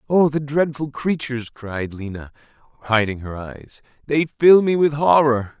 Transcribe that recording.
"Oh, the dreadful creatures!" cried Lena, hiding her eyes. "They fill me with horror."